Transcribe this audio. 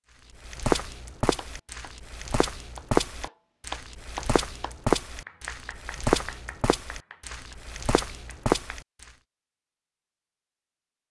(no speech)